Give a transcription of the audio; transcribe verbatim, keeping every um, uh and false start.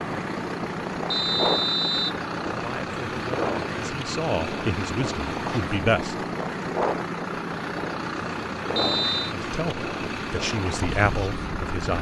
As he saw, in his wisdom, would be best. And tell her that she was the apple of his eye.